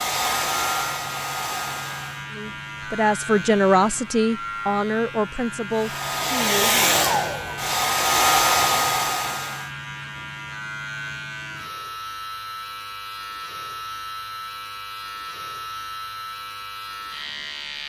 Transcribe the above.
But as for generosity, honor, or principle,